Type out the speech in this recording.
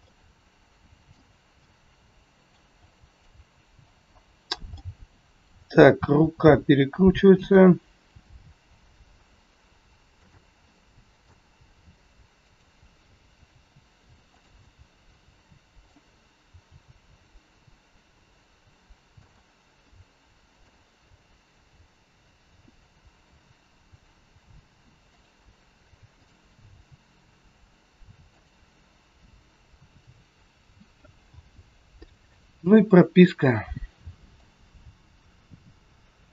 Так, рука перекручивается. Ну и прописка.